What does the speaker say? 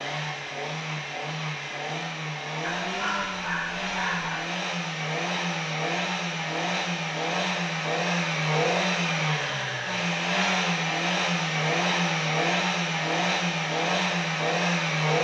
(no speech)